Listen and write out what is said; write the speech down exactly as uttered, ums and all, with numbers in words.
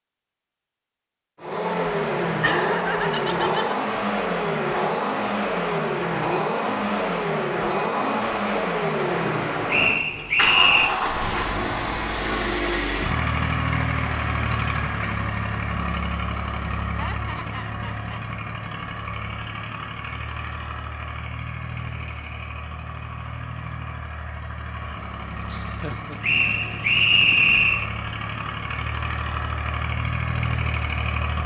(no speech)